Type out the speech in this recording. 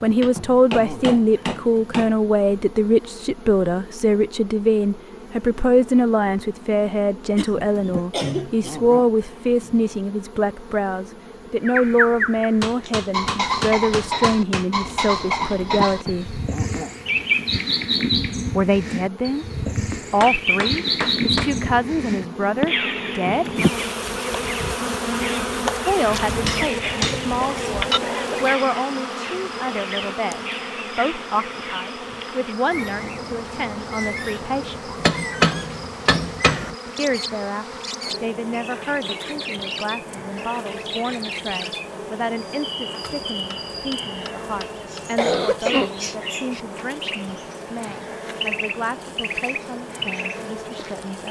When he was told by thin-lipped, cool Colonel Wade that the rich shipbuilder, Sir Richard Devine, had proposed an alliance with fair-haired, gentle Eleanor, he swore with fierce knitting of his black brows that no law of man nor heaven could further restrain him in his selfish prodigality. Were they dead then? All three? His 2 cousins and his brother? Dead? Hale had been placed in a small ward where were only 2 other little beds, both occupied, with 1 nurse to attend on the 3 patients. Years thereafter, David never heard the clinking of glasses and bottles borne in the tray without an instant sickening, sinking of the heart, and the forebodings that seemed to drench him with dismay as the glasses were placed on the stand at Mr. Stretton's